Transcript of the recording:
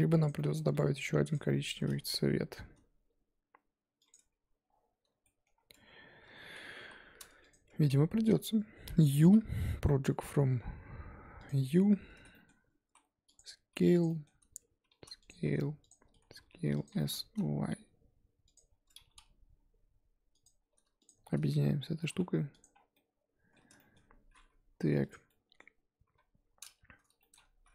Либо нам придется добавить еще один коричневый цвет. Видимо, придется. U, project from U, scale, SY. Объединяем с этой штукой. Так.